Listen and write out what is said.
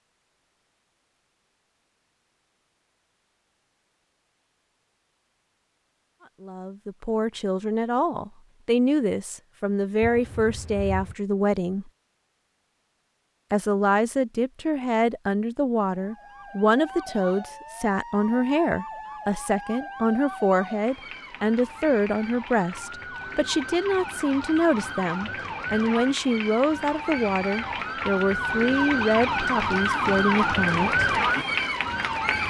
Not love the poor children at all. They knew this from the very first day after the wedding. As Eliza dipped her head under the water, one of the toads sat on her hair, a second on her forehead, and a third on her breast. But she did not seem to notice them, and when she rose out of the water, there were 3 red poppies floating upon it.